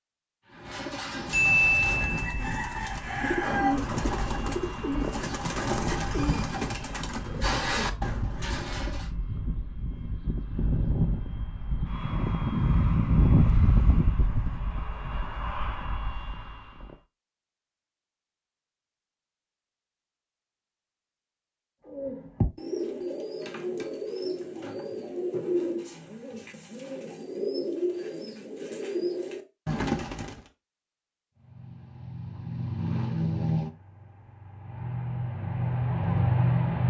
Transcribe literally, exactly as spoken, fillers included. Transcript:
(no speech)